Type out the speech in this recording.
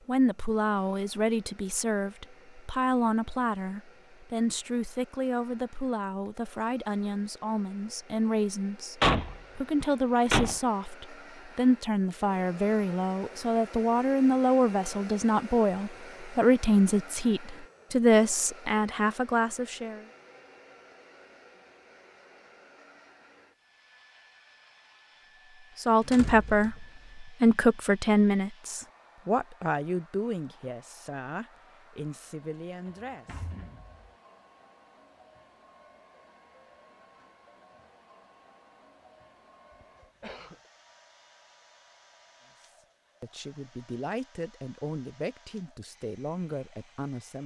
When the pulao is ready to be served, pile on a platter, then strew thickly over the pulao the fried onions, almonds, and raisins. Cook until the rice is soft, then turn the fire very low so that the water in the lower vessel does not boil, but retains its heat. To this, add half a glass of sherry. Salt and pepper, and cook for 10 minutes. What are you doing here, sir, in civilian dress? That she would be delighted and only begged him to stay longer at Anna